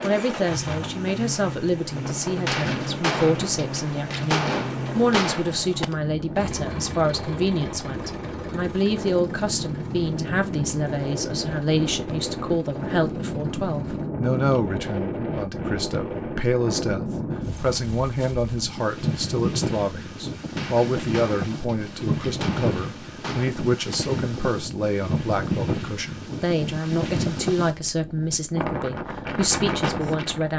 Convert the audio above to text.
On every Thursday she made herself at liberty to see her tenants from 4 to 6 in the afternoon. Mornings would have suited my lady better, as far as convenience went, and I believe the old custom had been to have these levées, as her ladyship used to call them, held before 12. No, returned Monte Cristo, pale as death, pressing one hand on his heart to still its throbbings, while with the other he pointed to a crystal cover, beneath which a silken purse lay on a black velvet cushion. Age, I am not getting too like a certain Mrs. Nickleby, whose speeches were once read